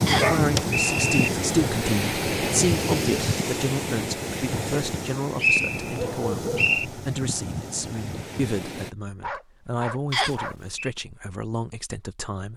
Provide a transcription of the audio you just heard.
Firing on the 16th still continued. It seemed obvious that General Ernst would be the first general officer to enter Coamo and to receive its surrender. Vivid at the moment, and I have always thought of him as stretching over a long extent of time